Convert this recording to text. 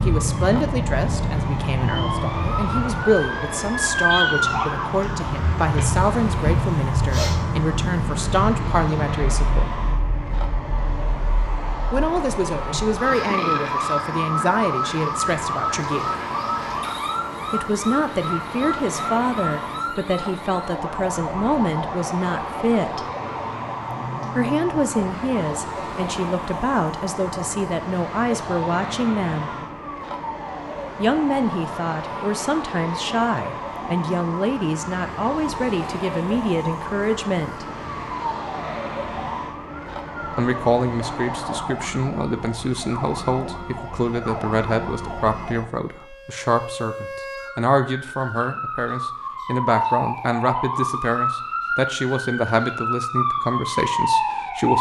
He was splendidly dressed, as became an earl's daughter, and he was brilliant with some star which had been accorded to him by his sovereign's grateful minister in return for staunch parliamentary support. When all this was over, she was very angry with herself for the anxiety she had expressed about Tregear. It was not that he feared his father, but that he felt that the present moment was not fit. Her hand was in his, and she looked about as though to see that no eyes were watching them. Young men, he thought, were sometimes shy, and young ladies not always ready to give immediate encouragement. On recalling Miss Greep's description of the Bensusan household, he concluded that the redhead was the property of Rhoda, the sharp servant, and argued from her appearance in the background and rapid disappearance that she was in the habit of listening to conversations she was